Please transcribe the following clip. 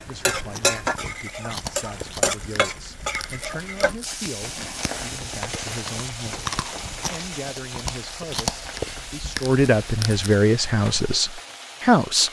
This was my man who did not satisfy the gaze, and turning on his heel, he went back to his own home, and gathering in his harvest, he stored it up in his various houses. House